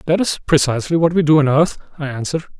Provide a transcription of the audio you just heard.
"That is precisely what we do on Earth," I answered.